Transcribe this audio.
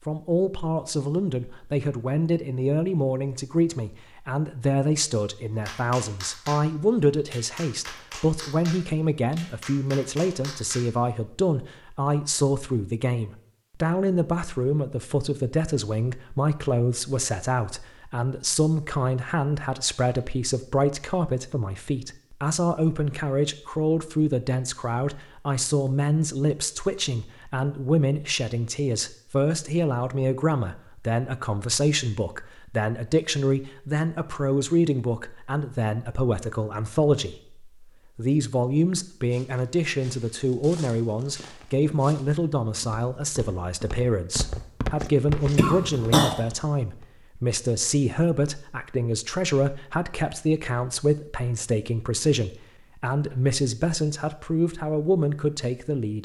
From all parts of London, they had wended in the early morning to greet me, and there they stood in their thousands. I wondered at his haste, but when he came again a few minutes later to see if I had done, I saw through the game. Down in the bathroom at the foot of the debtor's wing, my clothes were set out, and some kind hand had spread a piece of bright carpet for my feet. As our open carriage crawled through the dense crowd, I saw men's lips twitching and women shedding tears. First he allowed me a grammar, then a conversation book, then a dictionary, then a prose reading book, and then a poetical anthology. These volumes, being an addition to the 2 ordinary ones, gave my little domicile a civilised appearance, had given ungrudgingly of their time. Mr. C. Herbert, acting as treasurer, had kept the accounts with painstaking precision, and Mrs. Besant had proved how a woman could take the lead